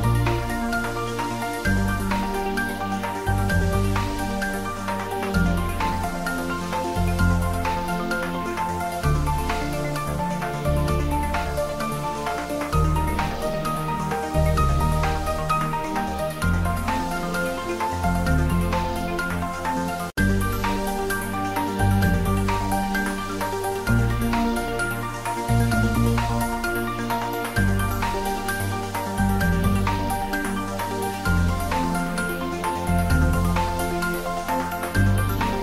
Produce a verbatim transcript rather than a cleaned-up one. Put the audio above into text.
(no speech)